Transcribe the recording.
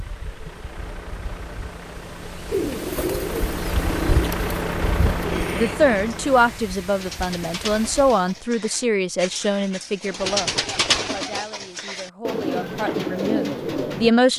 The third, 2 octaves above the fundamental, and so on through the series as shown in the figure below. Causality is either wholly or partly removed. The emotion